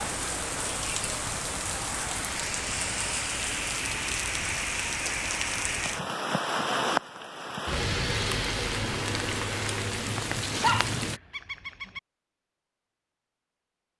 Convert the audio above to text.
(no speech)